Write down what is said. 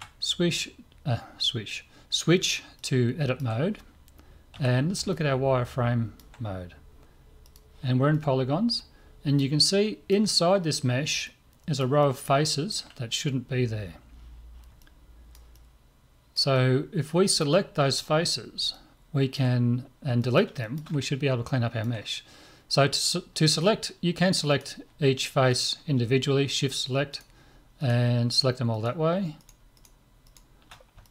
switch to edit mode, and let's look at our wireframe mode. And we're in polygons, and you can see inside this mesh is a row of faces that shouldn't be there. So if we select those faces, we can, and delete them, we should be able to clean up our mesh. So to select, you can select each face individually, shift select, and select them all that way.